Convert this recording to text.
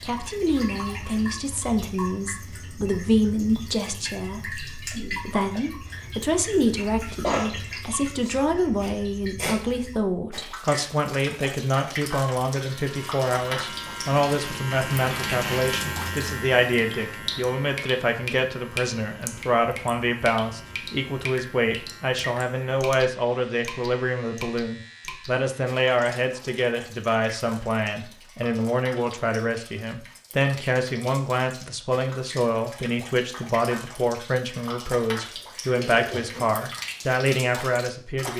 Captain Nemo finished his sentence with a vehement gesture. Then, addressing me directly, as if to drive away an ugly thought. Consequently, they could not keep on longer than 54 hours. And all this was a mathematical calculation. This is the idea, Dick. You'll admit that if I can get to the prisoner and throw out a quantity of ballast equal to his weight, I shall have in no wise altered the equilibrium of the balloon. Let us then lay our heads together to devise some plan, and in the morning we'll try to rescue him. Then, casting one glance at the swelling of the soil beneath which the body of the poor Frenchman reposed, he went back to his car. Dilating apparatus appeared to be